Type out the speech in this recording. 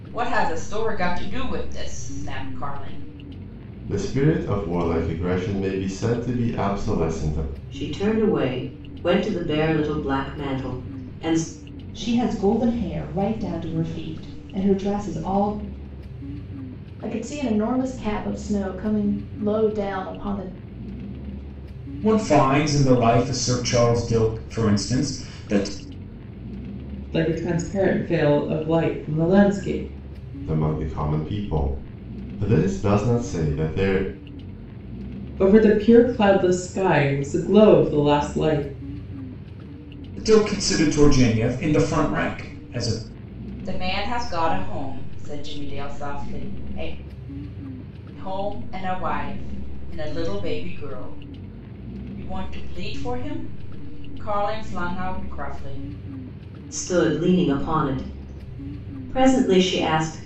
What has the story got to do with this? Snapped Carling. The spirit of warlike aggression may be said to be obsolescent. She turned away, went to the bare little black mantle, and... She has golden hair right down to her feet, and her dress is all... I could see an enormous cap of snow coming low down upon the... One finds in the life of Sir Charles Dilke, for instance, that... like a transparent veil of light from the landscape. Among the common people. But this does not say that there... Over the pure cloudless sky was the glow of the last light. Dilke considered Turgenev in the front rank as a... The man has got a home, said Jimmie Dale softly. A home and a wife and a little baby girl. You want to plead for him? Carling flung out gruffly. Stood leaning upon it. Presently she asked,